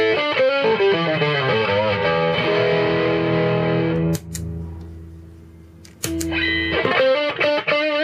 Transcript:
(no speech)